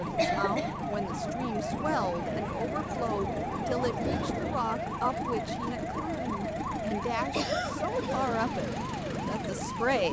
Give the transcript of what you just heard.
its mouth when the stream swelled and overflowed till it reached the rock up which he had climbed, and dashed so far up it that the spray